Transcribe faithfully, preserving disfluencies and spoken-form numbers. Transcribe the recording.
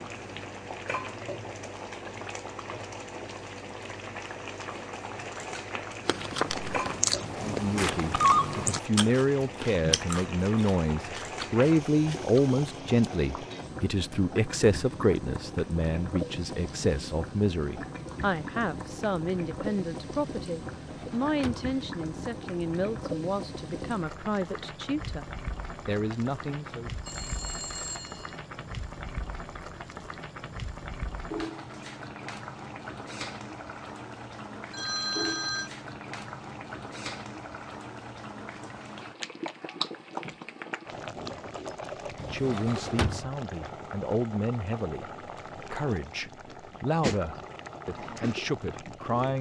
With a funereal care to make no noise, gravely, almost gently. It is through excess of greatness that man reaches excess of misery. I have some independent property. My intention in settling in Milton was to become a private tutor. There is nothing so... Children sleep soundly, and old men heavily. Courage! Louder! And shook it, crying.